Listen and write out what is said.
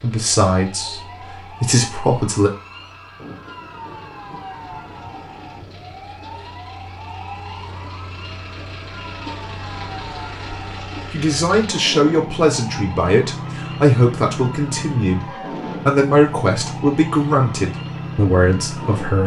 Besides, it is proper to let... If you decide to show your pleasantry by it, I hope that will continue, and that my request will be granted. The words of her